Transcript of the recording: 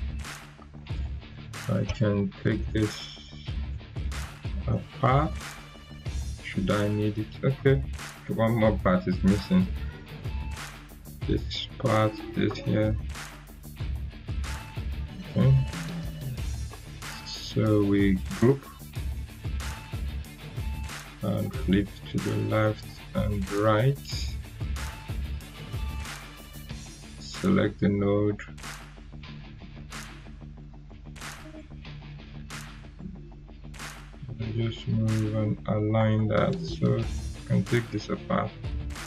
I can take this apart. Should I need it? Okay, one more part is missing. This part, this here. Okay. So we group and flip to the left and right. Select the node. And just move and align that so you can take this apart.